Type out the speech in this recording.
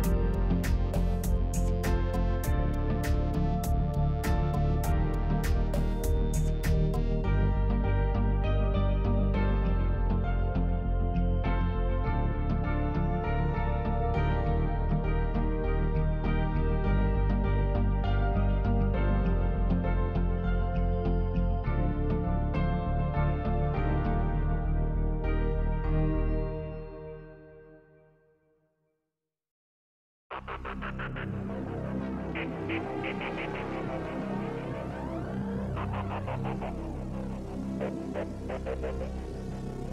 (no speech)